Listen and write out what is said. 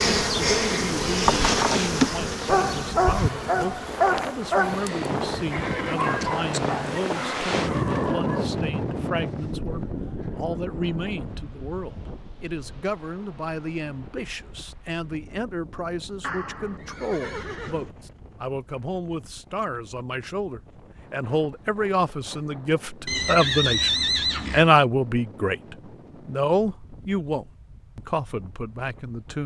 Let us remember to see other times those blood-stained fragments were all that remained to the world. It is governed by the ambitious and the enterprises which control votes. I will come home with stars on my shoulder and hold every office in the gift of the nation. And I will be great. No, you won't. Coffin put back in the tomb.